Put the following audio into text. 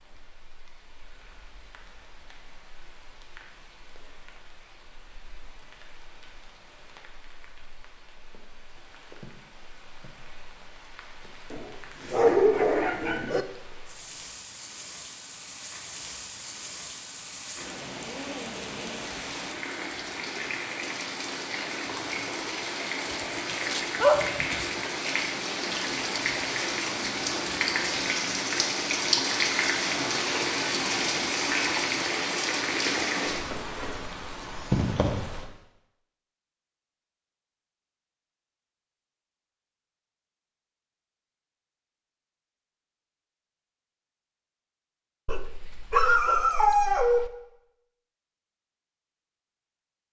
(no speech)